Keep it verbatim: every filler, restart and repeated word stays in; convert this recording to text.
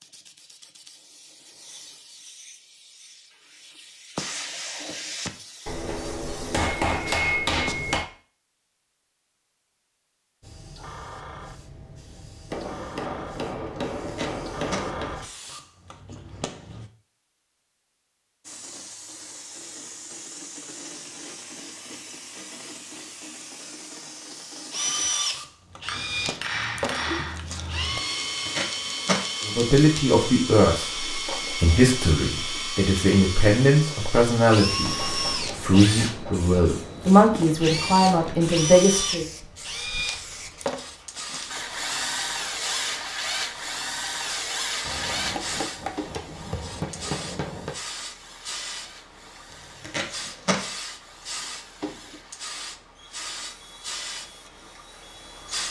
Mobility of the Earth. In history, it is the independence of personality, free will. The monkeys would climb up into the biggest tree.